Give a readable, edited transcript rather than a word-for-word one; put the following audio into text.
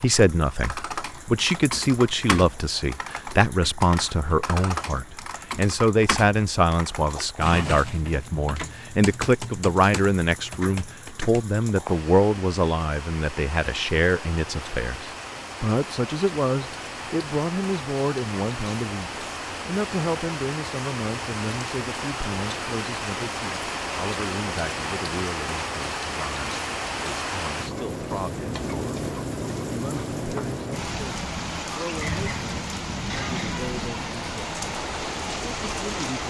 He said nothing, but she could see what she loved to see, that response to her own heart. And so they sat in silence while the sky darkened yet more, and the click of the rider in the next room told them that the world was alive and that they had a share in its affairs. But, such as it was, it brought him his board in £1 a week, enough to help him during the summer months and then save a few pounds towards his winter tea. Oliver leaned back over the wheel of his eyes. His arm still throbbed his shoulder. He must be very sensitive. Well, in this case, it was very best to say.